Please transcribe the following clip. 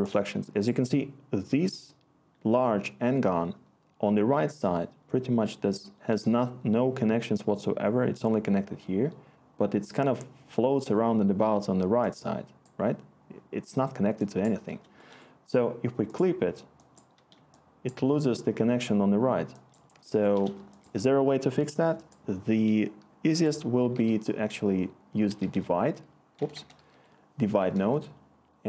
reflections. As you can see, this large n-gon on the right side, pretty much this has no connections whatsoever. It's only connected here, but it's kind of floats around in the balance on the right side, right? It's not connected to anything. So if we clip it, it loses the connection on the right. So is there a way to fix that? The easiest will be to actually use the divide node